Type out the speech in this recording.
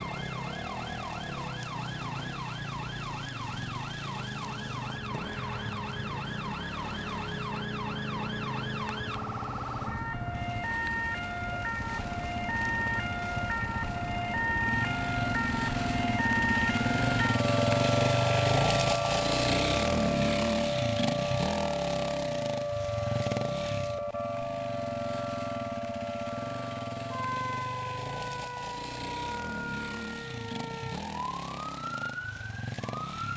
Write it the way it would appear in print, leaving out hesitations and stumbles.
(no speech)